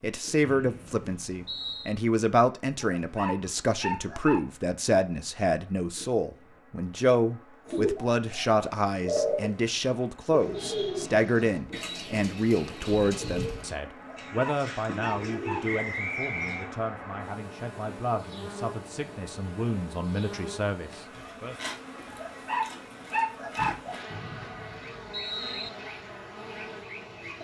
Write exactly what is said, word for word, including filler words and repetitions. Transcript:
It savored of flippancy, and he was about entering upon a discussion to prove that sadness had no soul, when Joe, with bloodshot eyes and disheveled clothes, staggered in and reeled towards them. Said, "Whether by now you can do anything for me in return for my having shed my blood and suffered sickness and wounds on military service." First